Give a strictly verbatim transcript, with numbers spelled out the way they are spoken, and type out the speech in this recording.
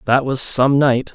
That was some night.